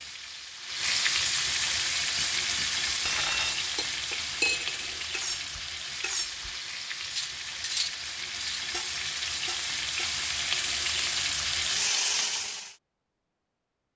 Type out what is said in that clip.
(no speech)